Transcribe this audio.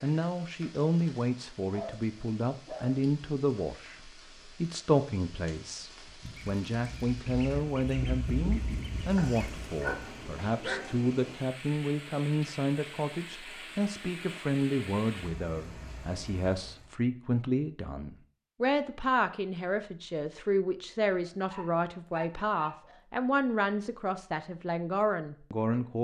and now she only waits for it to be pulled up and into the wash. It's docking place, when Jack will tell her where they have been and what for. Perhaps too the captain will come inside the cottage and speak a friendly word with her, as he has frequently done. Rare the park in Herefordshire through which there is not a right-of-way path, and one runs across that of Llangorren.